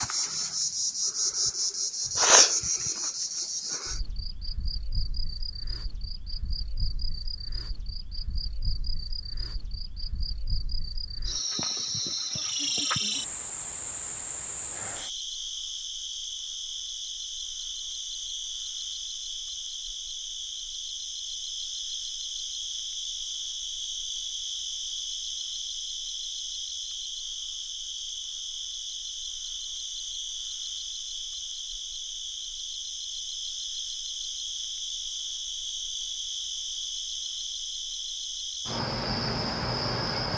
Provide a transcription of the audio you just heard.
(no speech)